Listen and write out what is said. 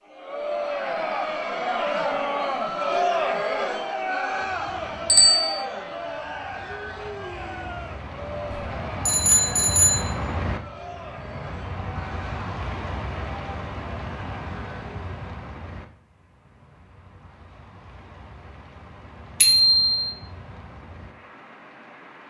(no speech)